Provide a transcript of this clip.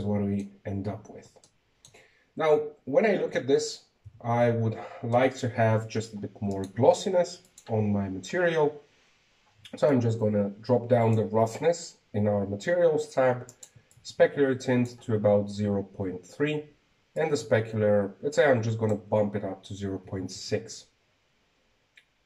what we end up with. Now, when I look at this, I would like to have just a bit more glossiness on my material. So I'm just going to drop down the roughness in our materials tab, specular tint to about 0.3, and the specular, let's say I'm just going to bump it up to 0.6.